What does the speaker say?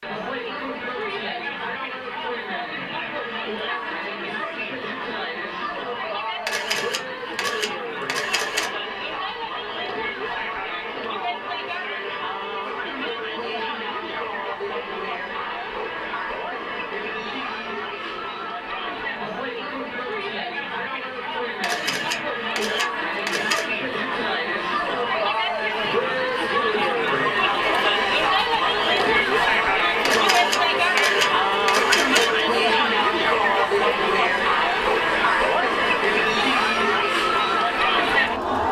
(no speech)